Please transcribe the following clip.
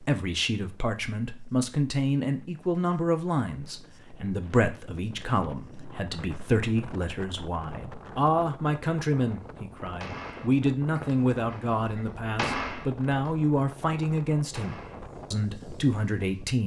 Every sheet of parchment must contain an equal number of lines, and the breadth of each column had to be 30 letters wide. "Ah, my countrymen," he cried, "we did nothing without God in the past, but now you are fighting against him." 218